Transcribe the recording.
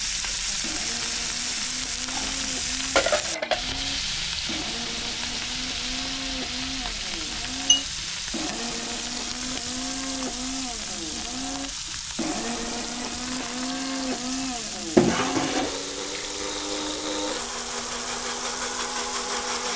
(no speech)